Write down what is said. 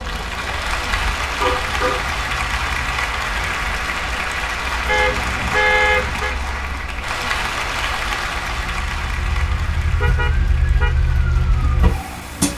(no speech)